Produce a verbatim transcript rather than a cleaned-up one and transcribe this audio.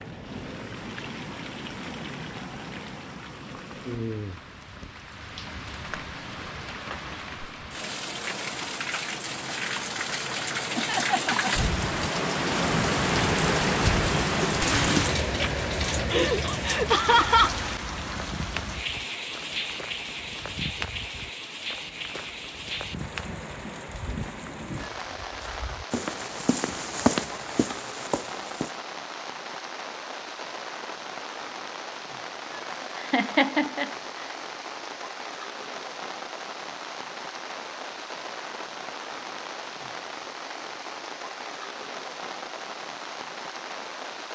Mm.